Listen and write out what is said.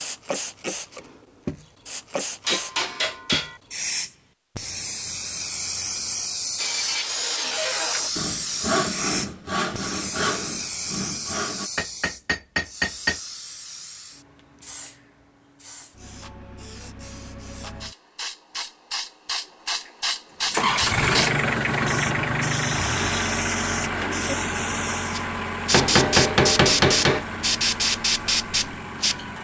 (no speech)